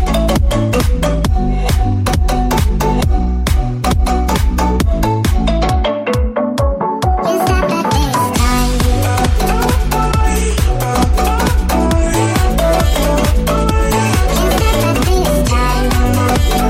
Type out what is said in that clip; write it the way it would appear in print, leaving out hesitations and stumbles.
(no speech)